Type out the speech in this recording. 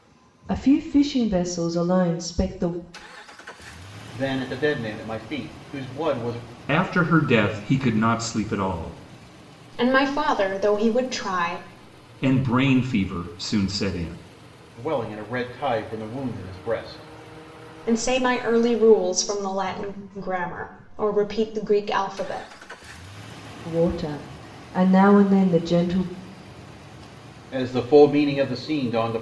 A few fishing vessels alone speck the... Then at the dead man at my feet, whose blood was... After her death he could not sleep at all. And my father, though he would try... And brain fever soon set in. Dwelling in a red tide from the wound in his breast. And say my early rules from the Latin grammar, or repeat the Greek alphabet. Water, and now and then the gentle... As the full meaning of the scene dawned